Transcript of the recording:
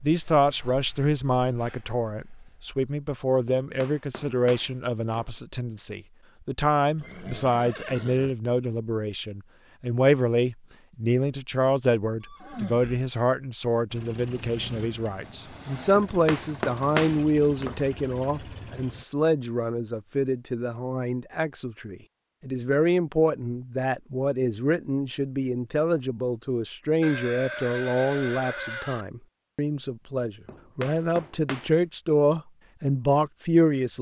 These thoughts rushed through his mind like a torrent, sweeping before them every consideration of an opposite tendency. The time, besides, admitted of no deliberation, and Waverley, kneeling to Charles Edward, devoted his heart and sword to the vindication of his rights. In some places the hind wheels are taken off, and sledge runners are fitted to the hind axletree. It is very important that what is written should be intelligible to a stranger after a long lapse of time. Screams of pleasure ran up to the church door and barked furiously.